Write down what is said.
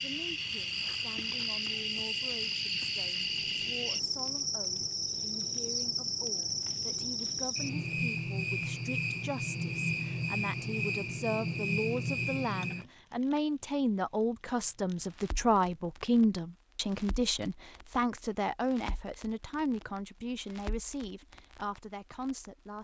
Venetian, standing on the inauguration stone, swore a solemn oath in the hearing of all that he would govern his people with strict justice, and that he would observe the laws of the land and maintain the old customs of the tribe or kingdom. In condition, thanks to their own efforts and a timely contribution they received after their concert last